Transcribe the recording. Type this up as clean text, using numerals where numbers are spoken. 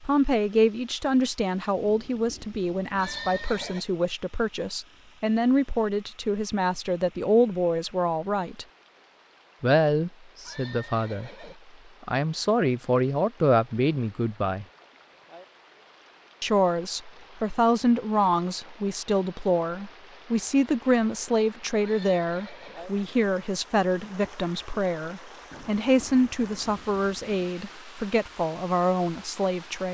Pompey gave each to understand how old he was to be when asked by persons who wished to purchase, and then reported to his master that the old boys were all right. "Well," said the father, "I am sorry, for he ought to have bade me good bye. Shores, for 1,000 wrongs we still deplore. We see the grim slave trader there, we hear his fettered victim's prayer, and hasten to the sufferer's aid, forgetful of our own slave trade."